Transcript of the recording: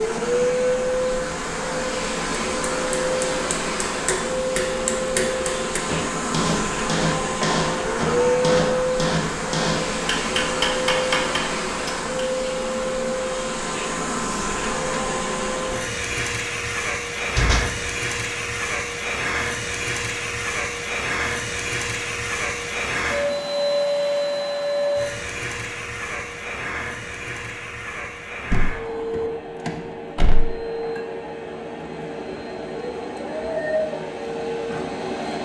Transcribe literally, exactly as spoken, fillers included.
(no speech)